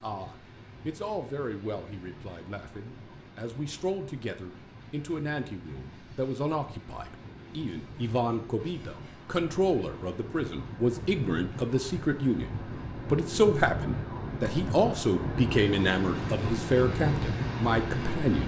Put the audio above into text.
"Ah, it's all very well," he replied, laughing, as we strolled together into an anteroom that was unoccupied. Even Ivan Kobita, controller of the prison, was ignorant of the secret union, but it so happened that he also became enamored of his fair captain, my companion.